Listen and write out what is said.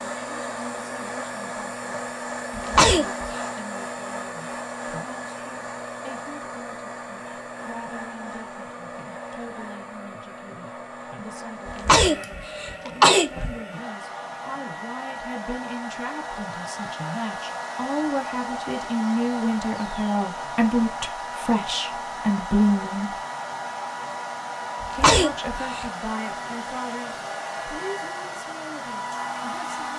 Such a match. All were habited in new winter apparel and looked fresh and blooming. Very much affected by it, my father.